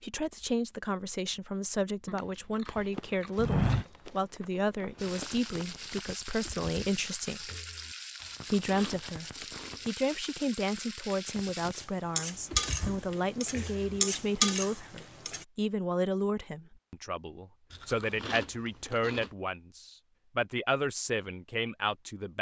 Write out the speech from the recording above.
He tried to change the conversation from a subject about which one party cared little, while to the other it was deeply, because personally, interesting. He dreamt of her. He dreamt she came dancing towards him with outspread arms, and with a lightness and gaiety which made him loathe her, even while it allured him. Trouble, so that it had to return at once. But the other 7 came out to the